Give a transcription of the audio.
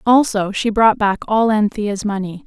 Also, she brought back all Anthea's money.